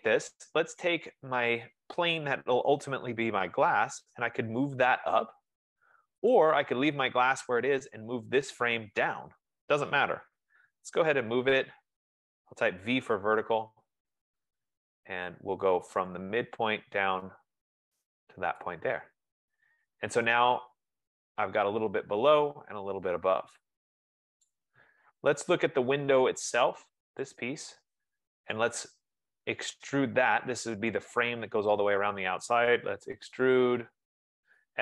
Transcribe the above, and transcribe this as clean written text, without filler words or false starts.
this. Let's take my plane that will ultimately be my glass, and I could move that up, or I could leave my glass where it is and move this frame down. Doesn't matter. Let's go ahead and move it. I'll type V for vertical, and we'll go from the midpoint down to that point there. And so now I've got a little bit below and a little bit above. Let's look at the window itself, this piece, and let's extrude that. This would be the frame that goes all the way around the outside. Let's extrude